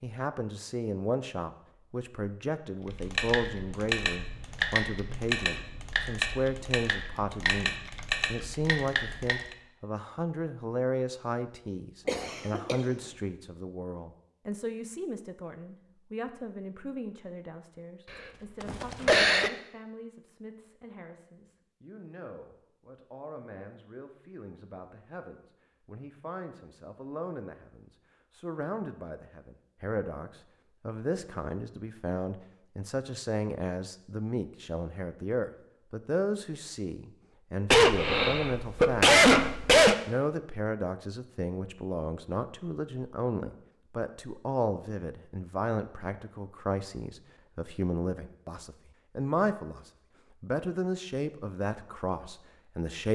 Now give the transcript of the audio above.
He happened to see in one shop, which projected with a bulging bravery onto the pavement, some square tins of potted meat, and it seemed like a hint of 100 hilarious high teas in 100 streets of the world. And so you see, Mr. Thornton, we ought to have been improving each other downstairs, instead of talking about the life families of Smiths and Harrisons. You know what are a man's real feelings about the heavens when he finds himself alone in the heavens, surrounded by the heaven. Paradox of this kind is to be found in such a saying as, "The meek shall inherit the earth." But those who see and feel the fundamental facts know that paradox is a thing which belongs not to religion only, but to all vivid and violent practical crises of human living. Philosophy, and my philosophy, better than the shape of that cross and the shape